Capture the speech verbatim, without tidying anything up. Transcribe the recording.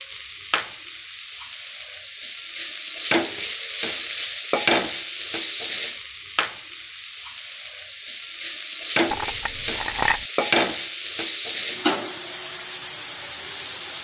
(no speech)